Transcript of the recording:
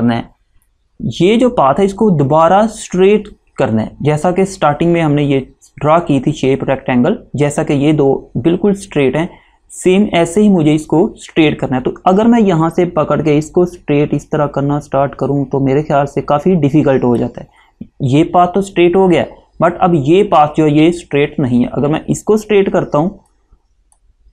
करना है, ये जो पाथ है इसको दोबारा स्ट्रेट करना है, जैसा कि स्टार्टिंग में हमने ये ड्रा की थी शेप रेक्टेंगल, जैसा कि ये दो बिल्कुल स्ट्रेट हैं, सेम ऐसे ही मुझे इसको स्ट्रेट करना है। तो अगर मैं यहाँ से पकड़ के इसको स्ट्रेट इस तरह करना स्टार्ट करूँ तो मेरे ख्याल से काफ़ी डिफ़िकल्ट हो जाता है। ये पाथ तो स्ट्रेट हो गया, बट अब ये पाथ जो है ये स्ट्रेट नहीं है। अगर मैं इसको स्ट्रेट करता हूँ